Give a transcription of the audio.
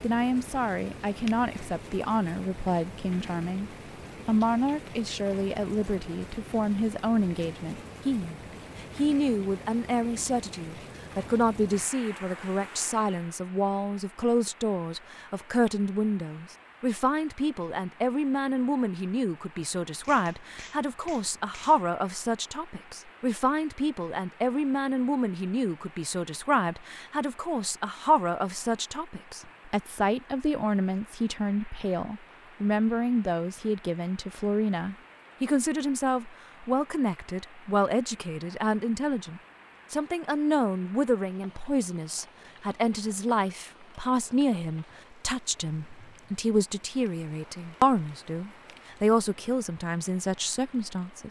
"Then I am sorry, I cannot accept the honor," replied King Charming. "A monarch is surely at liberty to form his own engagement." He knew with unerring certitude that could not be deceived by the correct silence of walls, of closed doors, of curtained windows. Refined people, and every man and woman he knew could be so described, had of course a horror of such topics. Refined people, and every man and woman he knew could be so described, had of course a horror of such topics. At sight of the ornaments he turned pale, remembering those he had given to Florina. He considered himself well-connected, well-educated, and intelligent. Something unknown, withering, and poisonous had entered his life, passed near him, touched him, and he was deteriorating. Foreigners do. They also kill sometimes in such circumstances.